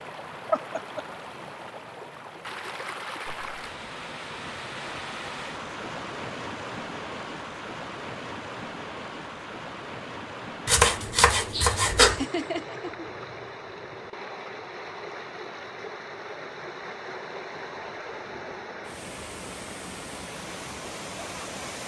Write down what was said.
(no speech)